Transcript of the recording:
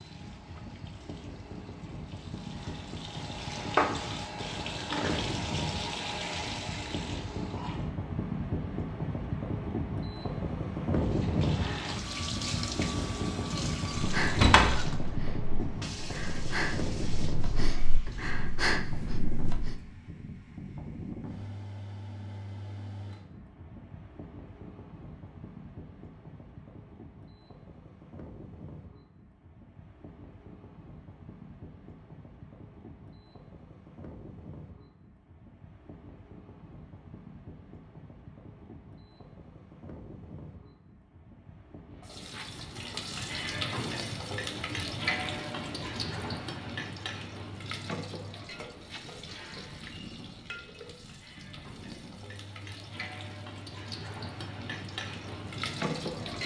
(no speech)